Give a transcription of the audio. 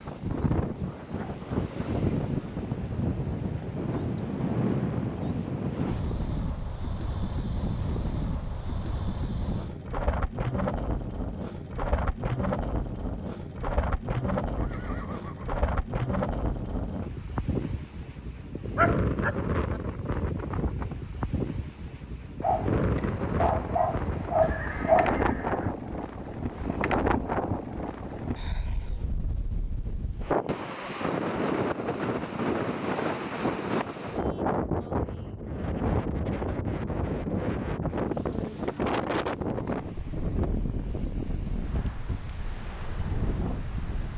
(no speech)